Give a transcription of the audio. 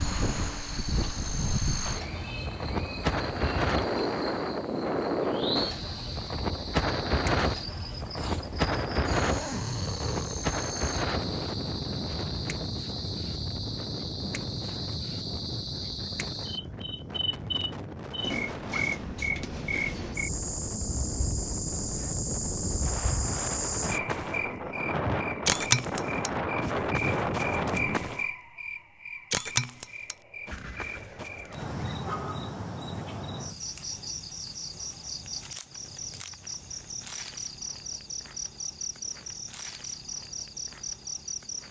(no speech)